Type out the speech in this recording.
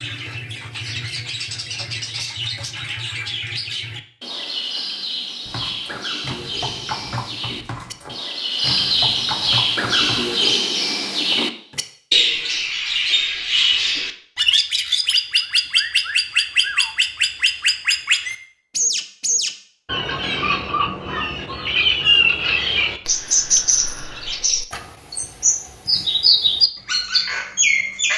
(no speech)